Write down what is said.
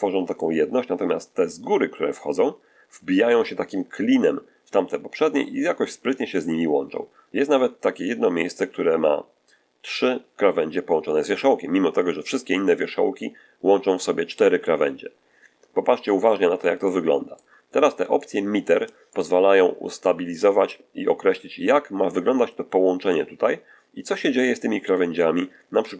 tworzą taką jedność, natomiast te z góry, które wchodzą, wbijają się takim klinem w tamte poprzednie i jakoś sprytnie się z nimi łączą. Jest nawet takie jedno miejsce, które ma 3 krawędzie połączone z wierzchołkiem, mimo tego, że wszystkie inne wierzchołki łączą w sobie 4 krawędzie. Popatrzcie uważnie na to, jak to wygląda. Teraz te opcje meter pozwalają ustabilizować i określić, jak ma wyglądać to połączenie tutaj i co się dzieje z tymi krawędziami, np.